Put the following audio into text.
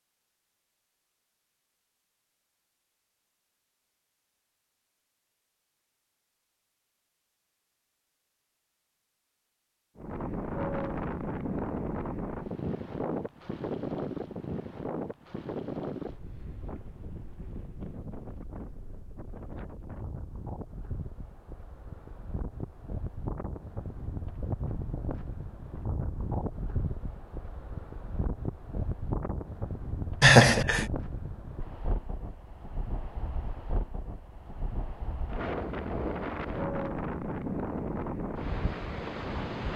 (no speech)